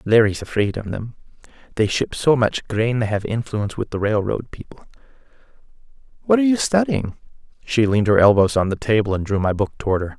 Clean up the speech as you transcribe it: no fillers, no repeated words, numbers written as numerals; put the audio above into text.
Larry's afraid of them. They ship so much grain they have influence with the railroad people. What are you studying? She leaned her elbows on the table and drew my book toward her.